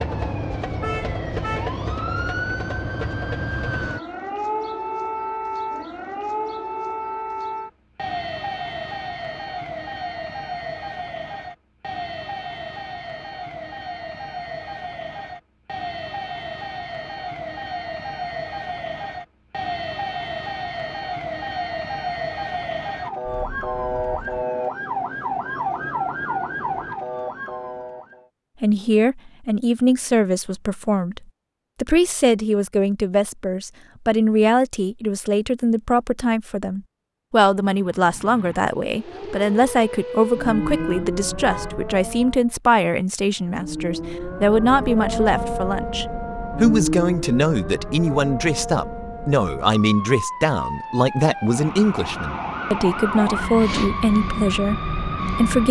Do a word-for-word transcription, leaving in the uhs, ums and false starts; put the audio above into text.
And here an evening service was performed. The priest said he was going to Vespers, but in reality it was later than the proper time for them. Well, the money would last longer that way, but unless I could overcome quickly the distrust which I seemed to inspire in station masters, there would not be much left for lunch. Who was going to know that anyone dressed up, no, I mean dressed down, like that was an Englishman? But they could not afford you any pleasure, and forgive